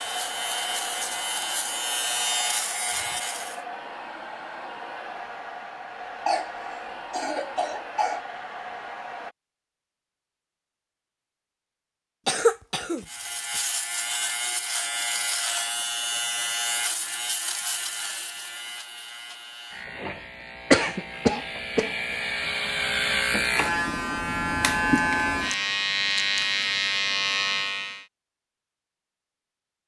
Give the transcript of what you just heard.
(no speech)